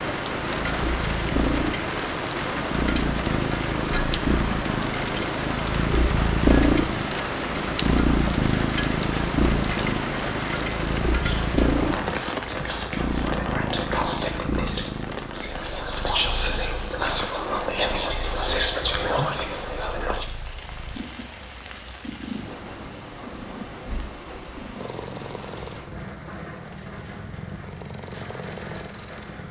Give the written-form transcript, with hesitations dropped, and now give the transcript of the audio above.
(no speech)